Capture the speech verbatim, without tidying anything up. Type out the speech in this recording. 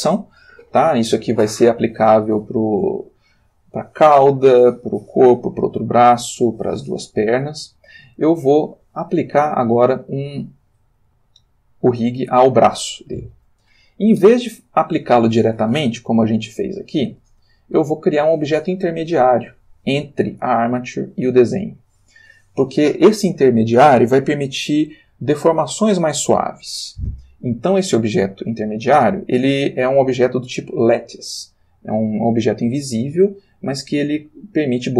tá? Isso aqui vai ser aplicável para a cauda, para o corpo, para o outro braço, para as duas pernas. Eu vou aplicar agora um, o rig ao braço dele. Em vez de aplicá-lo diretamente, como a gente fez aqui, eu vou criar um objeto intermediário entre a armature e o desenho. Porque esse intermediário vai permitir deformações mais suaves. Então esse objeto intermediário ele é um objeto do tipo lattice. É um objeto invisível, mas que ele permite